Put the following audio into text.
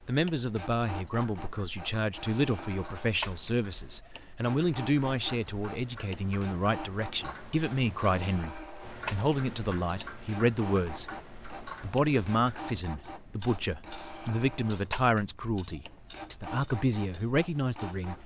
The members of the bar here grumble because you charge too little for your professional services, and I'm willing to do my share toward educating you in the right direction. Give it me, cried Henry, and holding it to the light, he read the words: The body of Mark Fitton, the butcher, the victim of a tyrant's cruelty. The arquebusier, who recognized the ring,